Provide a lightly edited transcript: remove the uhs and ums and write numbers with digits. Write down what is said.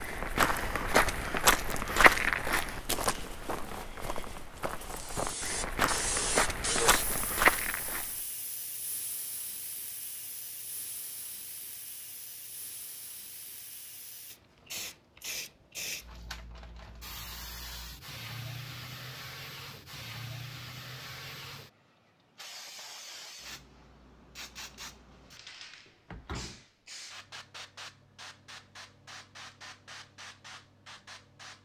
(no speech)